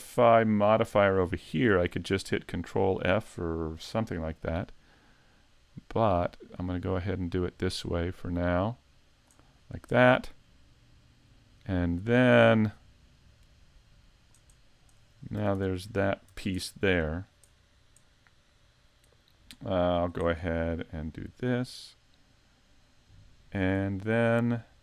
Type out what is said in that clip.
modify modifier over here, I could just hit Control F or something like that. But I'm going to go ahead and do it this way for now, like that. And then now there's that piece there. I'll go ahead and do this. And then